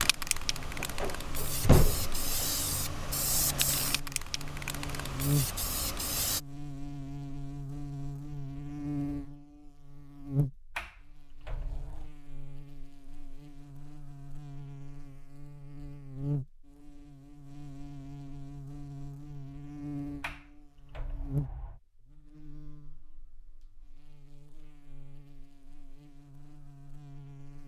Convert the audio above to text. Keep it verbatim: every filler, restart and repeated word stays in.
(no speech)